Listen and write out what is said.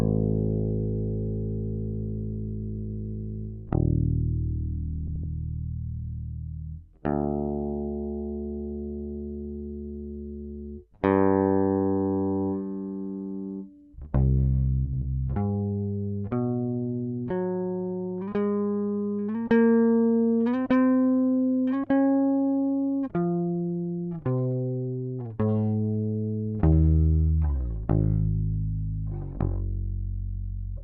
(no speech)